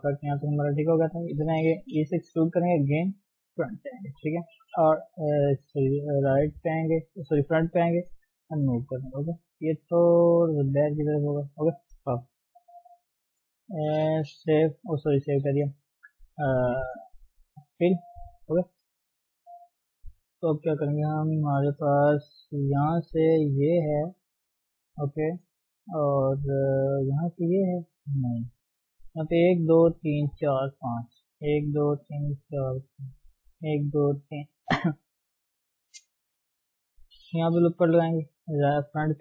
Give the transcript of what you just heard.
करके यहाँ तक हमारा ठीक हो गया था। इधर आएंगे ये से एक्सट्रूड करेंगे, अगेन फ्रंट पे आएंगे, ठीक है, और राइट पे आएंगे, सॉरी फ्रंट पे आएंगे एंड मूव कर देंगे। ओके, ये थोड़ा बैक की तरफ होगा। ओके, सेव, ओ सॉरी सेव कर दिया, फिल। ओके, तो अब क्या करेंगे हम, हमारे पास यहाँ से ये है, ओके, और यहाँ से ये है, नहीं, यहाँ पे 1 2 3 4 5, 1 2 3 4 1 2 3 यहाँ पे लूप पर लगाएंगे फ्रंट